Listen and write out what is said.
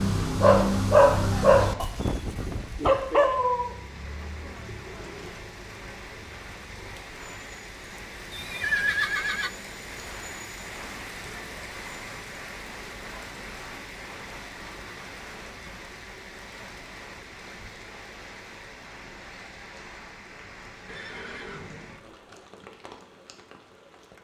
(no speech)